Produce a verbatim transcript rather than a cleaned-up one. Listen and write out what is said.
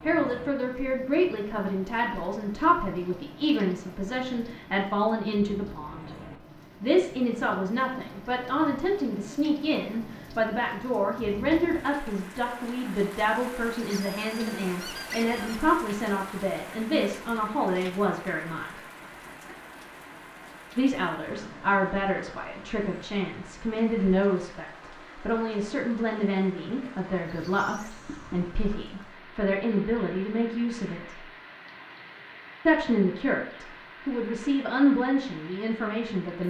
Harold had further appeared, greatly coveting tadpoles, and top-heavy with the eagerness of possession, had fallen into the pond. This in itself was nothing, but on attempting to sneak in by the back door, he had rendered up his duckweed bedabbled person into the hands of an ant, and had been promptly sent off to bed, and this, on a holiday, was very much. These elders, our betters by a trick of chance, commanded no respect, but only a certain blend of envy of their good luck, and pity for their inability to make use of it. Exception in the curate, who would receive unblenching the information that the